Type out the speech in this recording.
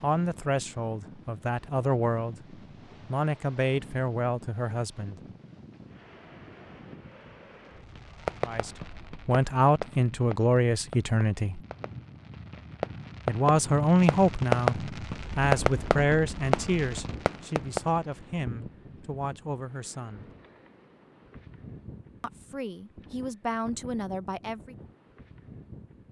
On the threshold of that other world, Monica bade farewell to her husband. Christ went out into a glorious eternity. It was her only hope now, as with prayers and tears she besought of Him to watch over her son. Not free, he was bound to another by every